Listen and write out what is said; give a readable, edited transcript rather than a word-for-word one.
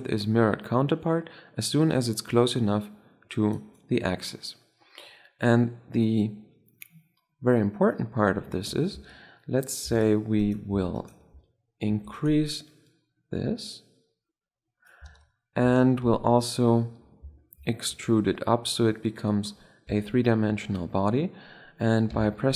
its mirrored counterpart as soon as it's close enough to the axis. And the very important part of this is, let's say we will increase this and we'll also extrude it up so it becomes a three-dimensional body, and by pressing